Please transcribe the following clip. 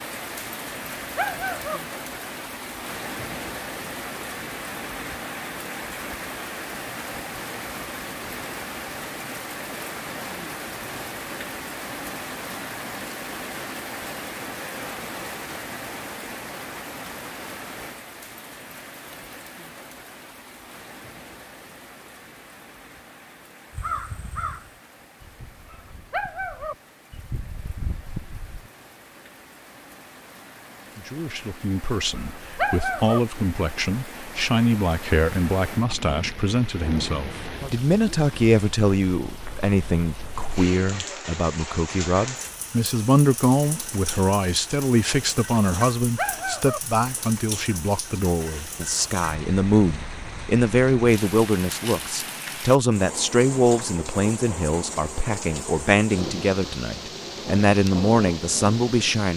Jewish-looking person with olive complexion, shiny black hair and black mustache presented himself. Did Minataki ever tell you anything queer about Mukoki, Rod? Mrs. Bundercombe, with her eyes steadily fixed upon her husband, stepped back until she blocked the doorway. The sky and the moon, in the very way the wilderness looks, tells him that stray wolves in the plains and hills are packing or banding together tonight, and that in the morning the sun will be shining